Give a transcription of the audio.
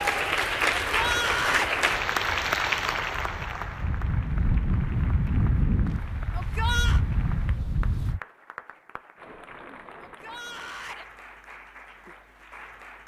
(no speech)